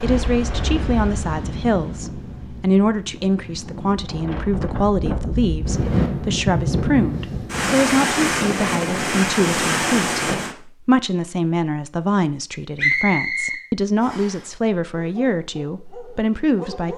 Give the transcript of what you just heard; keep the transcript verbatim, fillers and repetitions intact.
It is raised chiefly on the sides of hills, and in order to increase the quantity and improve the quality of the leaves, the shrub is pruned, so as not to exceed the height of two or three feet, much in the same manner as the vine is treated in France. It does not lose its flavor for a year or two, but improves by